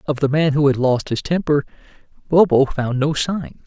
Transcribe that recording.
Of the man who had lost his temper, Bobo found no sign.